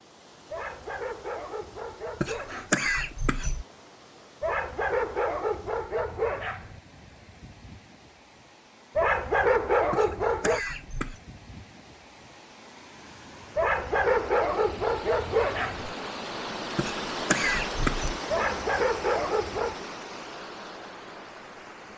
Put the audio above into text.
(no speech)